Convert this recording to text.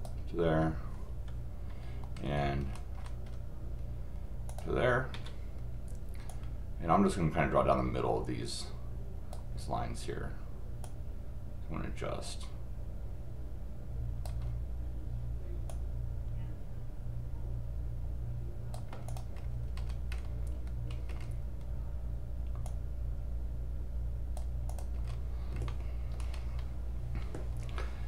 to there, and to there. And I'm just going to kind of draw down the middle of these lines here. I'm going to adjust.